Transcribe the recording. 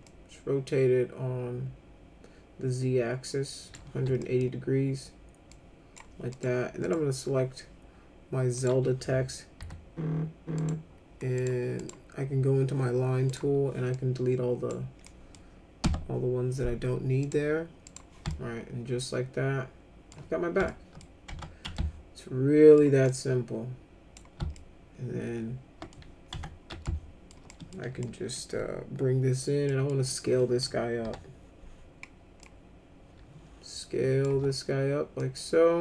Just rotate it on the Z-axis, 180 degrees, like that. And then I'm going to select my Zelda text, and I can go into my line tool and I can delete all the ones that I don't need there. All right, and just like that, I've got my back. It's really that simple. And then I can just bring this in, and I want to scale this guy up. Scale this guy up like so.